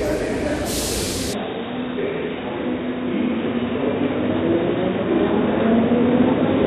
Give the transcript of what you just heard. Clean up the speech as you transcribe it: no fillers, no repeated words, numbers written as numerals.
(no speech)